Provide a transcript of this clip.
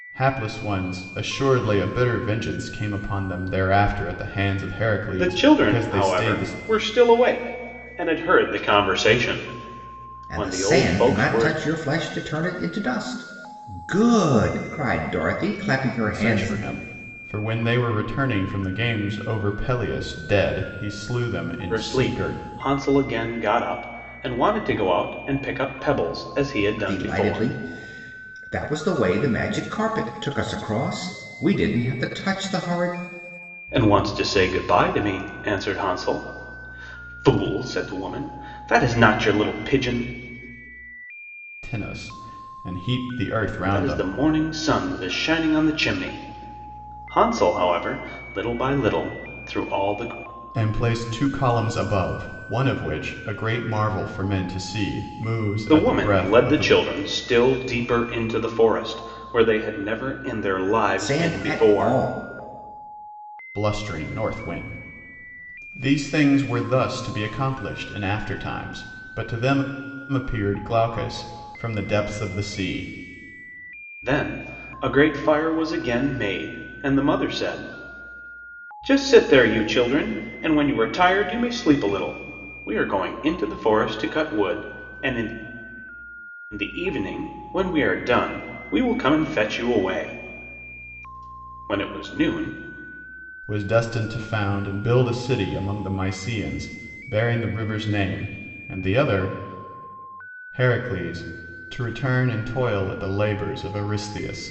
Hapless ones, assuredly a bitter vengeance came upon them thereafter at the hands of Heracles. The children, however, were still awake, and had heard the conversation. And the sand will not touch your flesh to turn it into dust. Good, cried Dorothy, clapping her hands for him. For when they were returning from the games over Peleus dead, he slew them in secret. Hansel again got up, and wanted to go out and pick up pebbles, as he had done before. That was the way the magic carpet took us across. We didn't have to touch the horrid... And wants to say goodbye to me, answered Hansel. Fool, said the woman, that is not your little pigeon. Tinos, and heaped the earth round them. That is the morning sun that is shining on the chimney. Hansel, however, little by little, through all the... And placed 2 columns above, one of which, a great marvel for men to see, moves the woman led the children still deeper into the forest, where they had never in their lives been before. Blustering north wind. These things were thus to be accomplished in after times, but to them appeared Glaucus from the depths of the sea. Then a great fire was again made, and the mother said, Just sit there, you children, and when you are tired you may sleep a little. We are going into the forest to cut wood, and in the evening, when we are done, we will come and fetch you away. When it was noon, was destined to found and build a city among the Mysians, bearing the river's name, and the other, Heracles, to return and toil at the labors of Eurystheus.